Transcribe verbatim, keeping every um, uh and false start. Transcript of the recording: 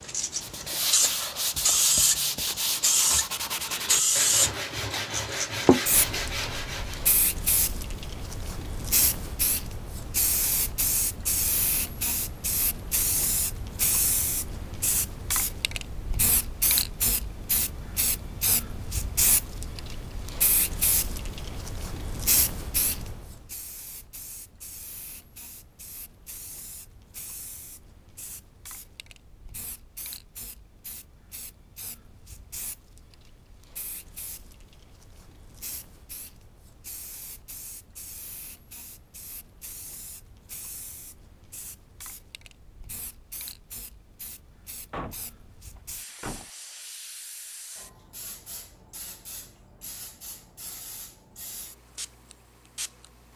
(no speech)